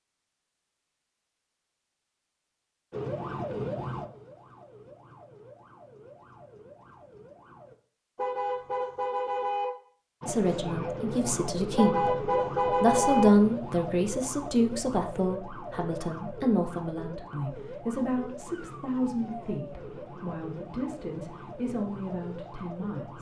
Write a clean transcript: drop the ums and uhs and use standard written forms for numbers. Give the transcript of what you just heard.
Sir Reginald, he gives it to the king. Thus all done, their graces the Dukes of Athol, Hamilton, and Northumberland is about 6,000 feet, while the distance is only about 10 miles.